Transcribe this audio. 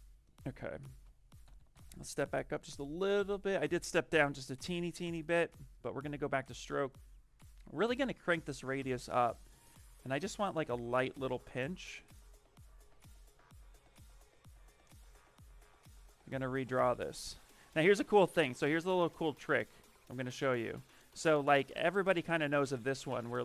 Okay. Let's step back up just a little bit. I did step down just a teeny bit, but we're going to go back to stroke. I'm really going to crank this radius up. And I just want like a light little pinch. I'm going to redraw this. Now here's a cool thing. So here's a little cool trick I'm going to show you. So like everybody kind of knows of this one where